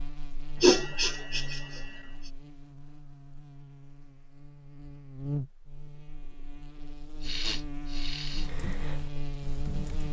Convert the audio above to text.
(no speech)